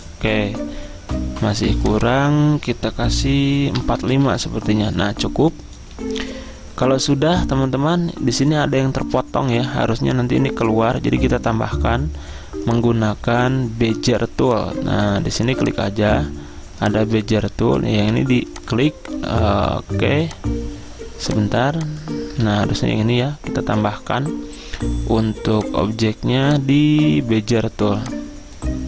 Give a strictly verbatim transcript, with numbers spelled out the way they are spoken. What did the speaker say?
Oke, masih kurang, kita kasih empat puluh lima sepertinya. Nah, cukup. Kalau sudah, teman-teman, di sini ada yang terpotong ya, harusnya nanti ini keluar. Jadi kita tambahkan menggunakan bezier tool. Nah, di sini klik aja, ada bezier tool. Yang ini diklik. uh, Oke, sebentar. Nah, harusnya yang ini ya, kita tambahkan untuk objeknya di bezier tool.